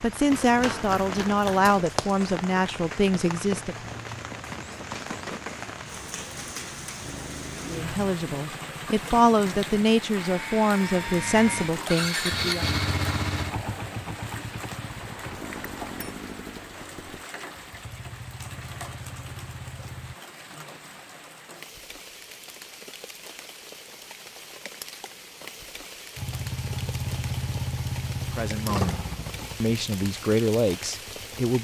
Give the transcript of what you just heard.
But since Aristotle did not allow that forms of natural things existed intelligible, it follows that the natures or forms of the sensible things which we present moment. Formation of these greater lakes, it will